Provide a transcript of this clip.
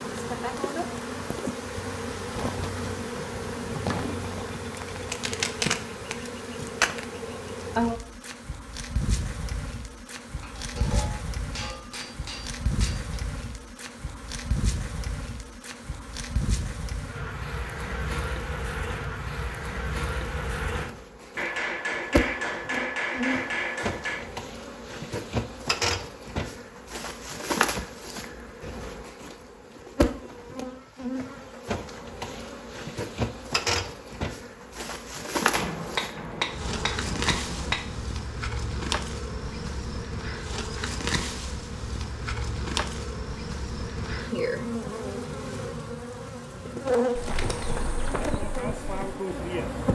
Step back a little bit. Oh. Here.